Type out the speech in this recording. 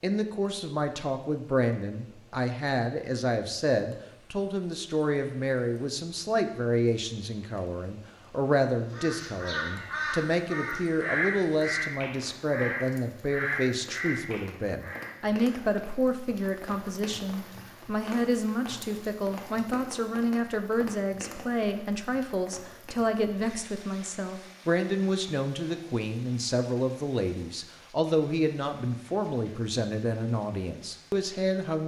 In the course of my talk with Brandon, I had, as I have said, told him the story of Mary with some slight variations in coloring, or rather discoloring, to make it appear a little less to my discredit than the bare-faced truth would have been. I make but a poor figure at composition. My head is much too fickle. My thoughts are running after birds' eggs, play, and trifles, till I get vexed with myself. Brandon was known to the Queen and several of the ladies, although he had not been formally presented at an audience. His head hung